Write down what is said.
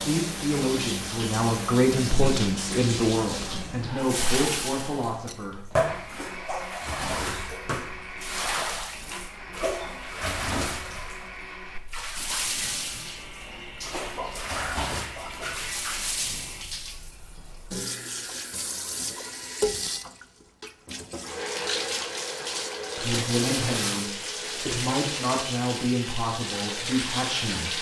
These theologians were now of great importance in the world, and no poet or philosopher it might not now be impossible to be passionate